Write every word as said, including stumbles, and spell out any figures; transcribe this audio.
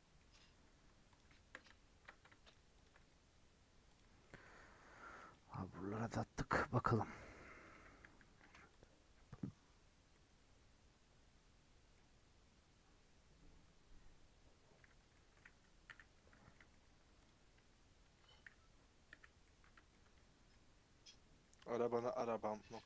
Abi buralara da attık. Bakalım. Arabana arabam nokta